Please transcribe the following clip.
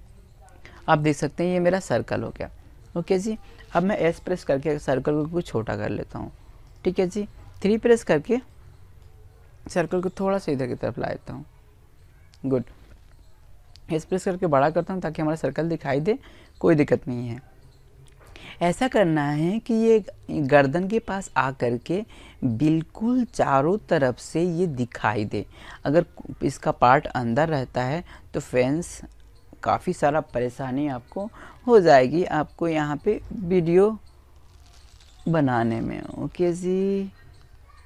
आप देख सकते हैं ये मेरा सर्कल हो गया। ओके जी, अब मैं S प्रेस करके सर्कल को कुछ छोटा कर लेता हूँ। ठीक है जी, 3 प्रेस करके सर्कल को थोड़ा सा इधर की तरफ ला देता हूँ। गुड, S प्रेस करके बड़ा करता हूँ ताकि हमारा सर्कल दिखाई दे, कोई दिक्कत नहीं है। ऐसा करना है कि ये गर्दन के पास आकर के बिल्कुल चारों तरफ से ये दिखाई दे। अगर इसका पार्ट अंदर रहता है तो फ्रेंड्स काफ़ी सारा परेशानी आपको हो जाएगी आपको यहाँ पे वीडियो बनाने में। ओके जी,